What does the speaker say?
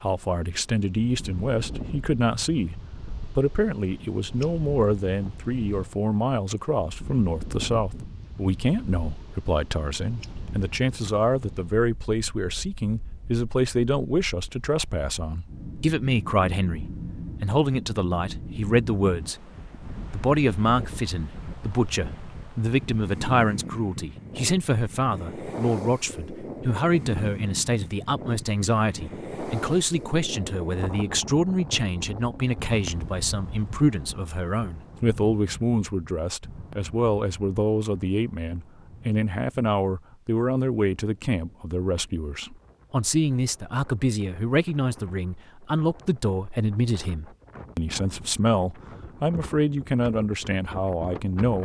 How far it extended east and west he could not see, but apparently it was no more than 3 or 4 miles across from north to south. "We can't know," replied Tarzan, "and the chances are that the very place we are seeking is a place they don't wish us to trespass on." "Give it me," cried Henry, and holding it to the light, he read the words: "The body of Mark Fitton, the butcher, the victim of a tyrant's cruelty. She sent for her father, Lord Rochford, who hurried to her in a state of the utmost anxiety, and closely questioned her whether the extraordinary change had not been occasioned by some imprudence of her own." Smith Oldwick's wounds were dressed, as well as were those of the ape-man, and in half an hour they were on their way to the camp of their rescuers. On seeing this, the arquebusier, who recognized the ring, unlocked the door and admitted him. "Any sense of smell, I'm afraid you cannot understand how I can know